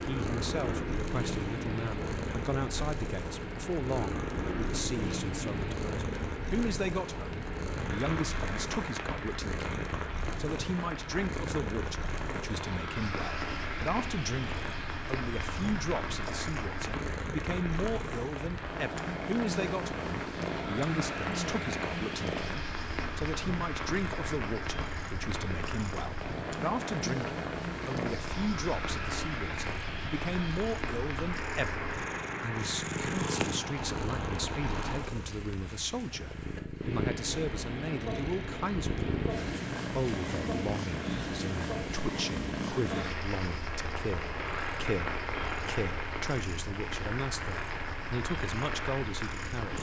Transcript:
He himself, requesting a little nap, had gone outside the gates, but before long the key seized and thrown into prison. Whom as they got home, the youngest prince took his goblet to the king, so that he might drink of the water which was to make him well. But after drinking only a few drops of the sea water, he became more ill than ever. Whom as they got home, the youngest prince took his goblet to the king, so that he might drink of the water which was to make him well. But after drinking only a few drops of the sea water, he became more ill than ever, and was carried through the streets at lightning speed and taken to the room of a soldier, whom I had to serve as a maid and do all kinds of work with. Oh, the longing of the prisoner, twitching and quivering, longing to kill, kill, kill. Treasure is the wish of a master, and he took as much gold as he could carry.